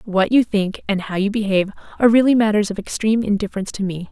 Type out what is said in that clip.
What you think and how you behave are really matters of extreme indifference to me.